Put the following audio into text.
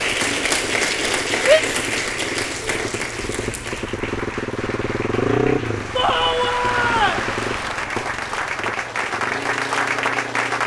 (no speech)